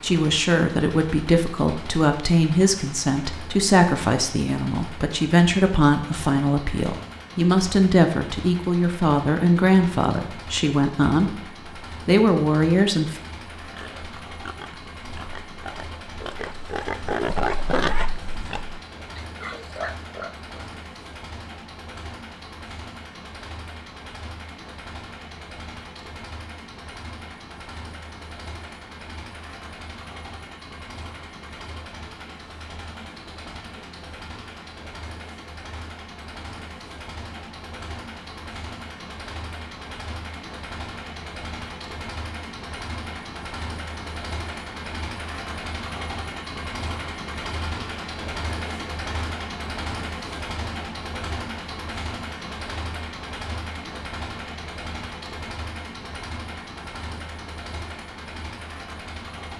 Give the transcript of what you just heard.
She was sure that it would be difficult to obtain his consent to sacrifice the animal, but she ventured upon a final appeal. "You must endeavor to equal your father and grandfather," she went on. "They were warriors and